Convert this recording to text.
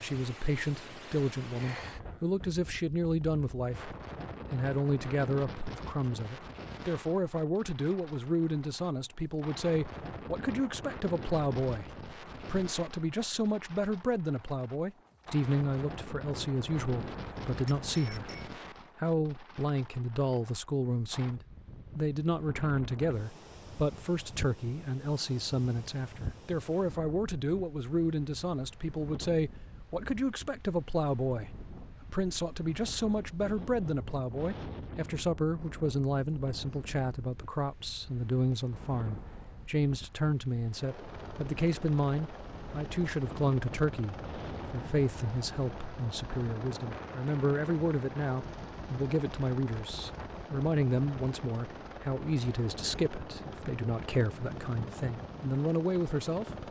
She was a patient, diligent woman who looked as if she had nearly done with life and had only to gather up the crumbs of it. Therefore, if I were to do what was rude and dishonest, people would say, "What could you expect of a plowboy? Prince ought to be just so much better bred than a plowboy." That evening I looked for Elsie as usual, but did not see her. How blank and dull the schoolroom seemed. They did not return together, but first Turkey and Elsie some minutes after. Therefore, if I were to do what was rude and dishonest, people would say, "What could you expect of a plowboy? A prince ought to be just so much better bred than a plowboy." After supper, which was enlivened by simple chat about the crops and the doings on the farm, James turned to me and said, "Had the case been mine, I too should have clung to Turkey for faith in his help and superior wisdom. I remember every word of it now, and will give it to my readers, reminding them once more how easy it is to skip it if they do not care for that kind of thing." And then went away with herself